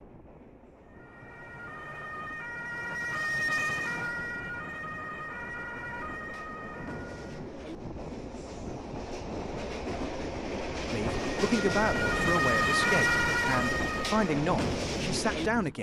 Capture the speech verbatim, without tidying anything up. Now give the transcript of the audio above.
Looking about her for a way of escape, and, finding none, she sat down again.